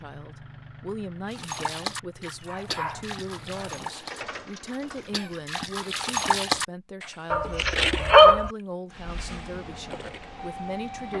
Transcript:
child, William Nightingale, with his wife and 2 little daughters, returned to England, where the 2 girls spent their childhood in a rambling old house in Derbyshire, with many traditions.